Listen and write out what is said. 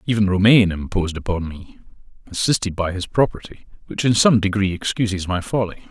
Even Romain imposed upon me, assisted by his property, which in some degree excuses my folly.